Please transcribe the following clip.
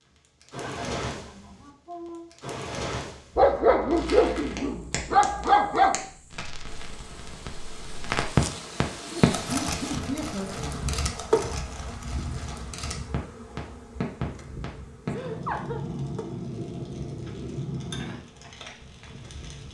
(no speech)